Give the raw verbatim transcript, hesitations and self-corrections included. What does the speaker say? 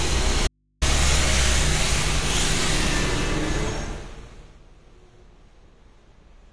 (no speech)